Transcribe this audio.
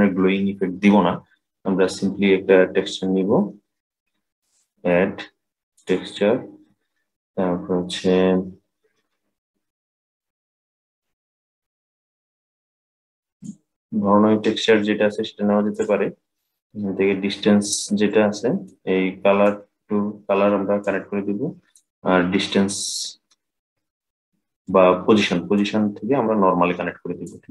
Glowing effect দিব না, আমরা সিম্পলি একটা টেক্সচার নিব, অ্যাড টেক্সচার, তারপর হচ্ছে নর্মাল টেক্সচার যেটা আছে সেটা নেওয়া যেতে পারে। এখান থেকে ডিসটেন্স যেটা আছে এই কালার টু কালার আমরা কানেক্ট করে দিব, আর ডিসটেন্স বা পজিশন থেকে আমরা নরমালি কানেক্ট করে দিব।